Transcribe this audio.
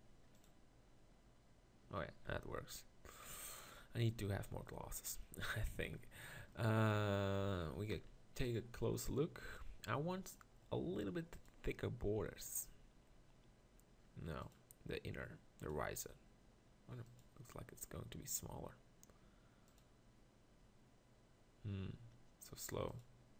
Oh yeah, that works. I need to have more glasses, I think. We can take a close look. I want a little bit thicker borders. No, the inner, the riser. Oh, no, looks like it's going to be smaller. So slow.